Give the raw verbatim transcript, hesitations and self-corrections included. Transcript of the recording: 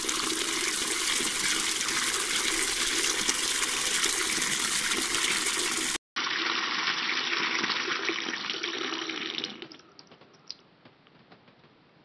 (no speech)